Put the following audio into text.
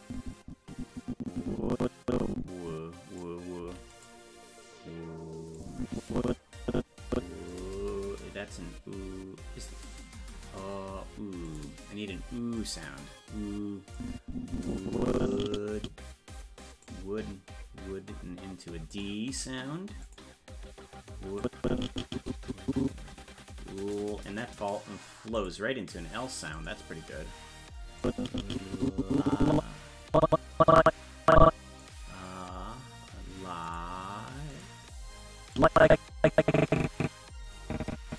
That's an ooh. Ooh. I need an ooh sound. Ooh. Wood. Wood and into a D sound. Wood. Ooh. And that flows right into an L sound. That's pretty good.